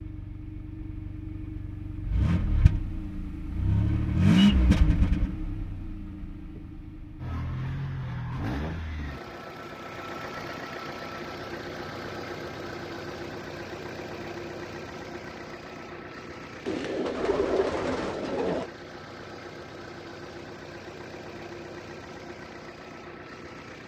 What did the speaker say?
(no speech)